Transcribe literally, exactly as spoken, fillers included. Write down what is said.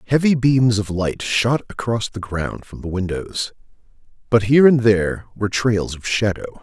Heavy beams of light shot across the ground from the windows, but here and there were trails of shadow.